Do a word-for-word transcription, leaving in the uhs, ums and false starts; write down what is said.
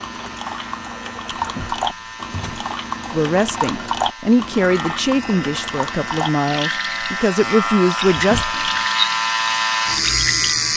were resting, and he carried the chafing dish for a couple of miles because it refused to adjust